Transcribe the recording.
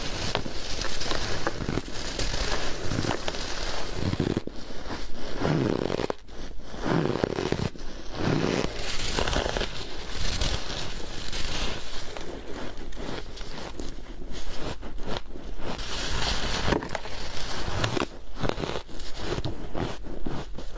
(no speech)